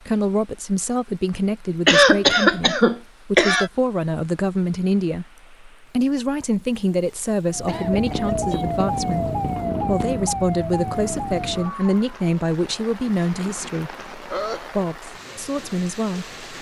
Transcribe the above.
Colonel Roberts himself had been connected with this great company, which was the forerunner of the government in India, and he was right in thinking that its service offered many chances of advancement, while they responded with a close affection and the nickname by which he will be known to history, Bobs, swordsman as well.